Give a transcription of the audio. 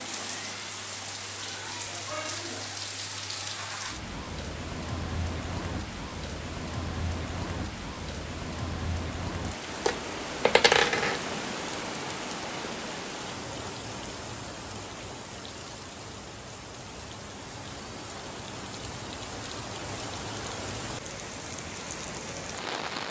(no speech)